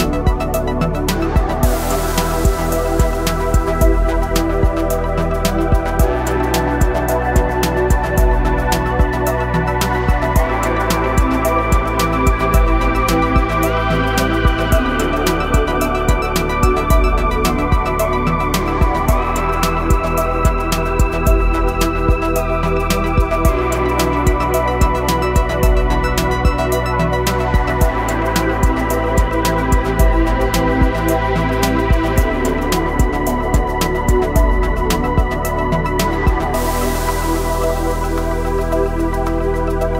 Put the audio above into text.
(no speech)